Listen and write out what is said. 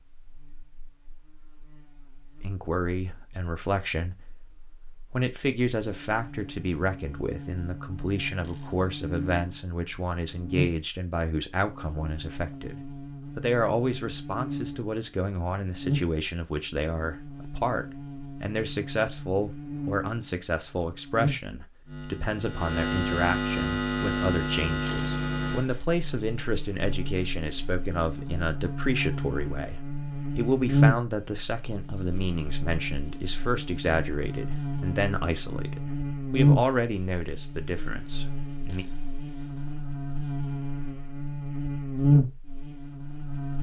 inquiry, and reflection, when it figures as a factor to be reckoned with in the completion of a course of events in which one is engaged and by whose outcome one is affected. But they are always responses to what is going on in the situation of which they are a part, and their successful or unsuccessful expression depends upon their interaction with other changes. When the place of interest in education is spoken of in a depreciatory way, it will be found that the second of the meanings mentioned is first exaggerated and then isolated. We have already noticed the difference in the